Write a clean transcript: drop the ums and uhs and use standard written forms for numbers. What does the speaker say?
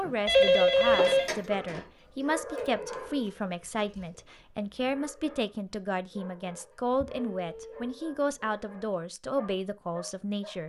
more rest the dog has, the better. He must be kept free from excitement, and care must be taken to guard him against cold and wet when he goes out of doors to obey the calls of nature.